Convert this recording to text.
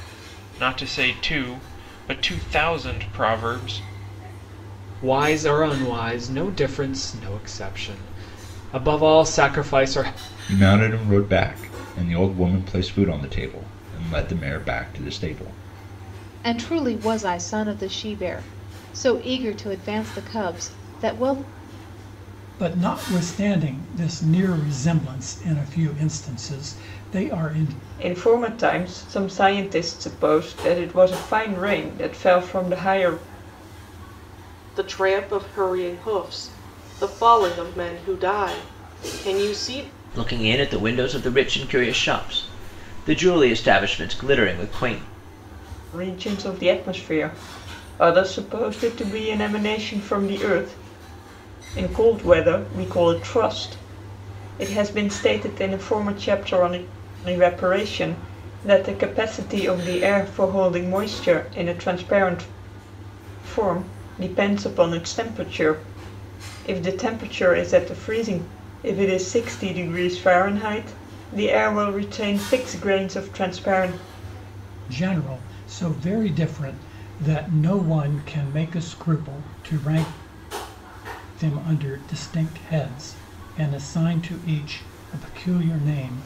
not to say 2, but 2,000 proverbs. Wise or unwise, no difference, no exception. Above all, sacrifice or... He mounted and rode back, and the old woman placed food on the table, and led the mare back to the stable. And truly was I son of the she-bear, so eager to advance the cubs, that well... But notwithstanding this near resemblance in a few instances, they are in former times, some scientists supposed that it was a fine rain that fell from the higher... The tramp of hurrying hoofs, the falling of men who die. Can you see? Looking in at the windows of the rich and curious shops, the jewelry establishments glittering with quaint regions of the atmosphere. Others supposed it to be an emanation from the earth. In cold weather we call it frost. It has been stated in a former chapter on evaporation that the capacity of the air for holding moisture in a transparent form depends upon its temperature. If the temperature is at the freezing, if it is 60 degrees Fahrenheit, the air will retain 6 grains of transparent. General, so very different that no one can make a scruple to rank them under distinct heads, and assign to each a peculiar name